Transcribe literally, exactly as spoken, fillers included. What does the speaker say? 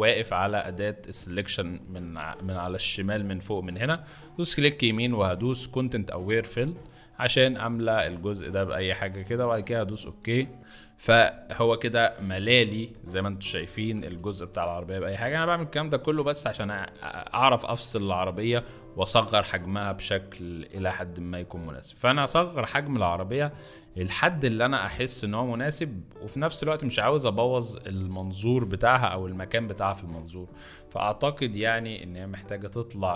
واقف على اداه السلكشن من من على الشمال من فوق من هنا، دوس كليك يمين وهدوس كونتنت اوير فيل عشان املى الجزء ده باي حاجه كده، وبعد كده هدوس اوكي. فهو كده ملالي زي ما انتم شايفين الجزء بتاع العربيه باي حاجه. انا بعمل الكلام ده كله بس عشان اعرف افصل العربيه واصغر حجمها بشكل الى حد ما يكون مناسب. فانا هصغر حجم العربيه الحد اللي انا احس ان هو مناسب، وفي نفس الوقت مش عاوز ابوظ المنظور بتاعها او المكان بتاعها في المنظور. فاعتقد يعني ان هي محتاجه تطلع